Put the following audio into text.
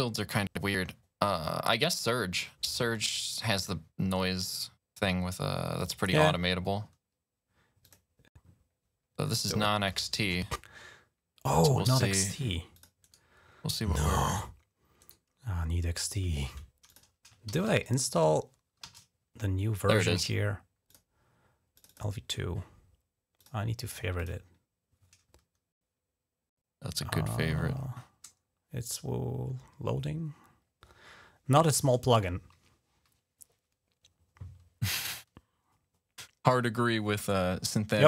builds are kind of weird. I guess Surge. Surge has the noise thing with that's pretty automatable. So this is non-XT. Oh, so not XT. We'll see what I need XT. Did I install the new version here? LV2. I need to favorite it. That's a good favorite. It's loading. Not a small plugin. Hard agree with synthetic